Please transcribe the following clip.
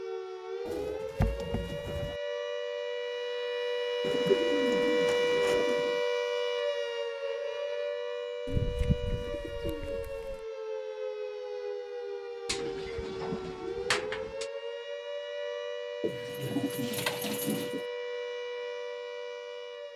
(no speech)